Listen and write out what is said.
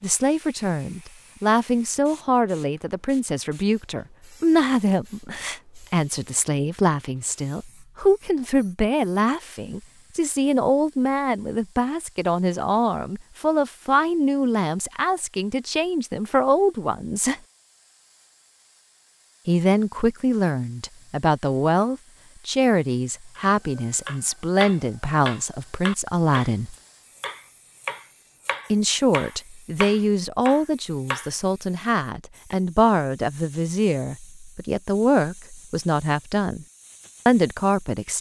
The slave returned, laughing so heartily that the princess rebuked her. "Madam," answered the slave, laughing still, "who can forbear laughing to see an old man with a basket on his arm, full of fine new lamps, asking to change them for old ones?" He then quickly learned about the wealth, charities, happiness, and splendid palace of Prince Aladdin. In short, they used all the jewels the Sultan had and borrowed of the vizier, but yet the work was not half done. Splendid carpet